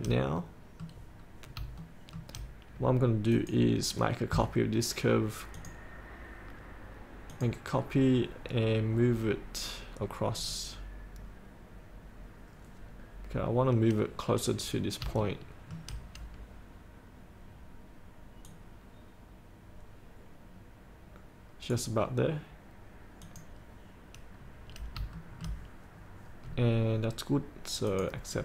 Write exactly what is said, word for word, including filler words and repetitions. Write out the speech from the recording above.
Now, what I'm going to do is make a copy of this curve, make a copy and move it across. Okay, I want to move it closer to this point. Just about there. And that's good, so accept.